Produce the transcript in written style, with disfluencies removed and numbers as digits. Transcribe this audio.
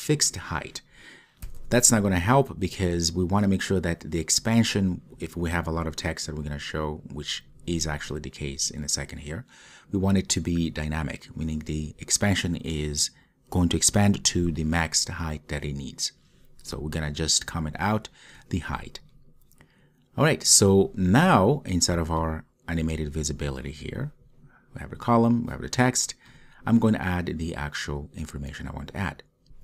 fixed height. That's not going to help because we want to make sure that the expansion, if we have a lot of text that we're going to show, which is actually the case in a second here, we want it to be dynamic, meaning the expansion is going to expand to the max height that it needs. So we're going to just comment out the height. All right, so now inside of our animated visibility here, we have the column, we have the text. I'm going to add the actual information I want to add.